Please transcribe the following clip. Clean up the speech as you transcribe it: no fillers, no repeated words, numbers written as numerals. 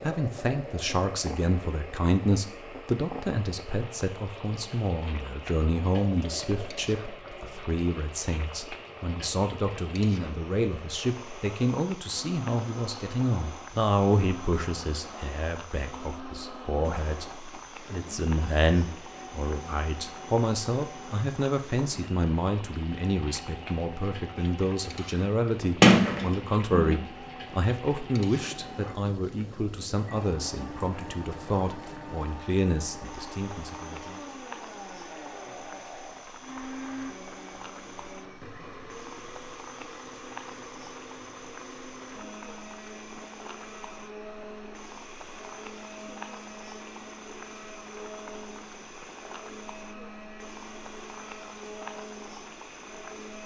Having thanked the sharks again for their kindness, the doctor and his pet set off once more on their journey home in the swift ship of the 3 Red Saints. When they saw the doctor leaning on the rail of his ship, they came over to see how he was getting on. Now he pushes his hair back off his forehead. It's a man, alright. For myself, I have never fancied my mind to be in any respect more perfect than those of the generality. On the contrary, I have often wished that I were equal to some others in promptitude of thought, or in clearness and distinctness of imagery.